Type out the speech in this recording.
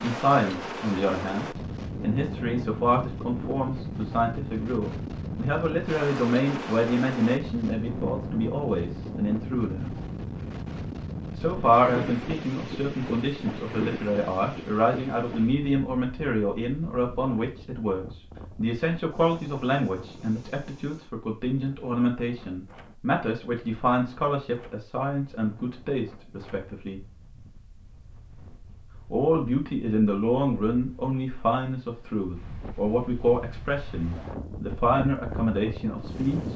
science, on the other hand, in history so far as it conforms to scientific rule, we have a literary domain where the imagination may be thought to be always an intruder. So far I have been speaking of certain conditions of a literary art arising out of the medium or material in or upon which it works, the essential qualities of language and its aptitude for contingent ornamentation, matters which define scholarship as science and good taste, respectively. All beauty is in the long run only fineness of truth, or what we call expression, the finer accommodation of speech